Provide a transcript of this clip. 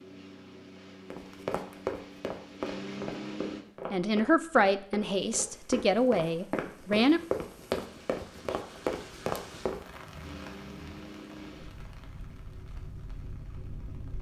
and in her fright and haste to get away, ran